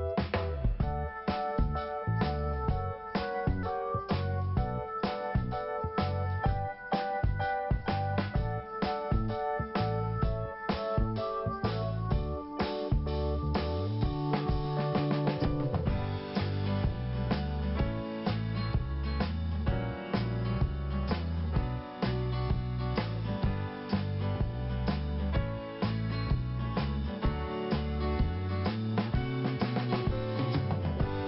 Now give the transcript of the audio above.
(no speech)